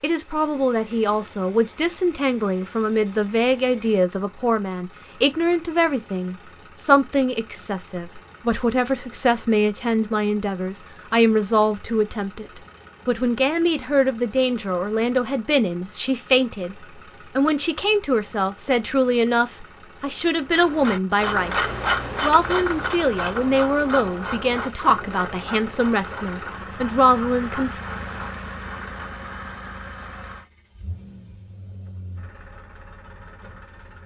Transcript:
It is probable that he also was disentangling from amid the vague ideas of a poor man, ignorant of everything, something excessive. But whatever success may attend my endeavors, I am resolved to attempt it." But when Ganymede heard of the danger Orlando had been in, she fainted, and when she came to herself, said truly enough, "I should have been a woman by right." Rosalind and Celia, when they were alone, began to talk about the handsome wrestler, and Rosalind confessed.